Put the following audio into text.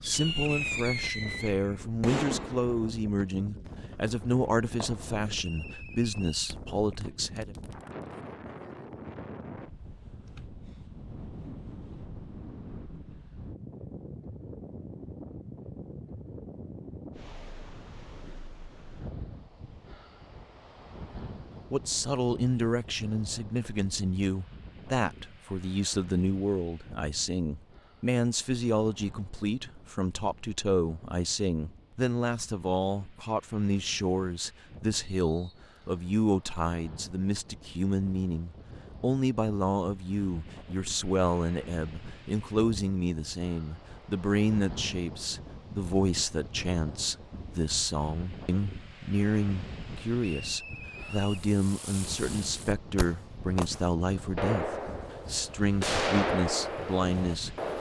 simple and fresh and fair, from winter's clothes emerging, as if no artifice of fashion, business, politics had... What subtle indirection and significance in you? That, for the use of the new world, I sing. Man's physiology complete, from top to toe, I sing. Then last of all, caught from these shores, this hill, of you, O tides, the mystic human meaning. Only by law of you, your swell and ebb, enclosing me the same, the brain that shapes, the voice that chants, this song. Nearing, curious, thou dim, uncertain spectre, bringest thou life or death? Strength, weakness, blindness,